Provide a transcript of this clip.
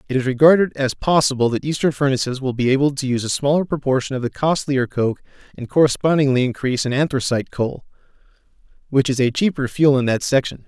It is regarded as possible that Eastern furnaces will be able to use a smaller proportion of the costlier coke and correspondingly increase in anthracite coal, which is a cheaper fuel in that section.